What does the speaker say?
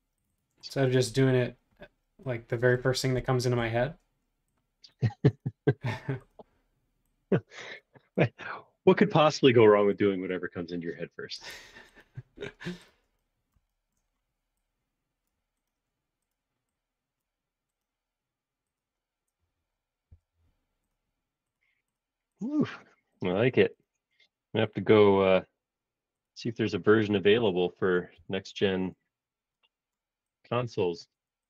Instead of just doing it like the very first thing that comes into my head. What could possibly go wrong with doing whatever comes into your head first? Ooh, I like it. I have to go see if there's a version available for next gen consoles.